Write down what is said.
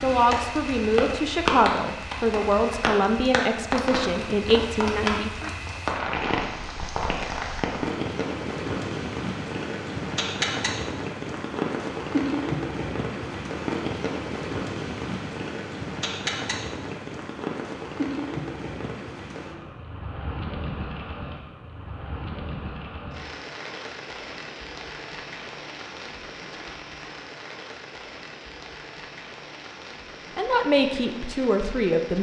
The logs were removed to Chicago for the World's Columbian Exposition in 1893. And that may keep 2 or 3 of the